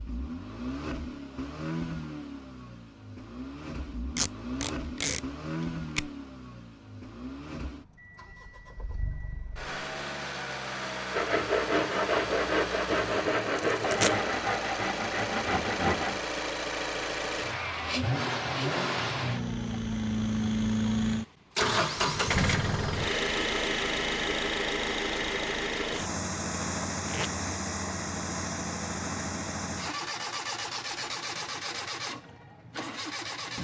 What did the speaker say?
(no speech)